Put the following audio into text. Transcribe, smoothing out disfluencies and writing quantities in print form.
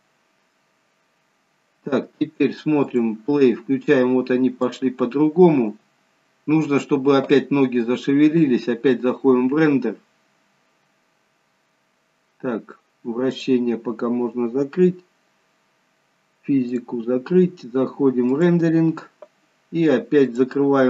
Так, теперь смотрим play, включаем, вот они пошли по-другому. Нужно, чтобы опять ноги зашевелились, опять заходим в рендер. Так, вращение пока можно закрыть. Физику закрыть, заходим в рендеринг и опять закрываем.